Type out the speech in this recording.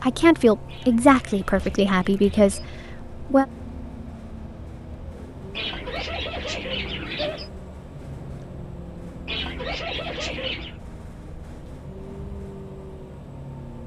I can't feel exactly perfectly happy because, well...